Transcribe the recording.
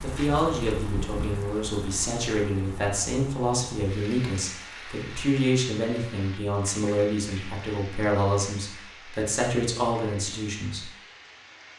The theology of the utopian rulers will be saturated with that same philosophy of uniqueness, the repudiation of anything beyond similarities and practical parallelisms that saturates all their institutions.